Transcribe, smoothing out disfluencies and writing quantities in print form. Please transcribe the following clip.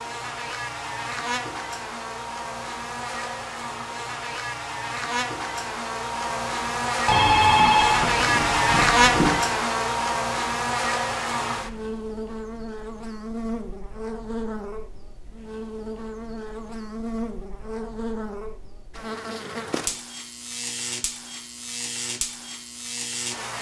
(no speech)